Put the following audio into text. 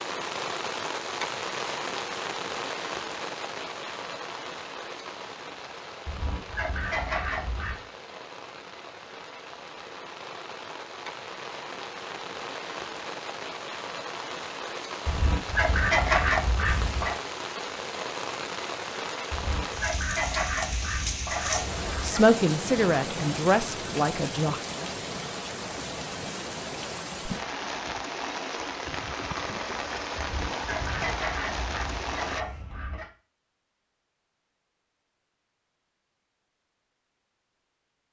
Smoking a cigarette and dressed like a jock.